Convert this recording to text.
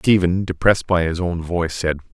Stephen, depressed by his own voice, said,